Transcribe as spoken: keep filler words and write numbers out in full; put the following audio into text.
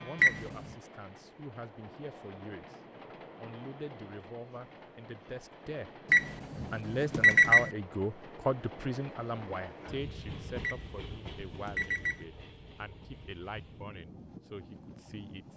One of your assistants, who has been here for years, unloaded the revolver in the desk there, and less than an hour ago cut the prison alarm wire Tate she'd set up for him a while yesterday and keep a light burning so he could see it.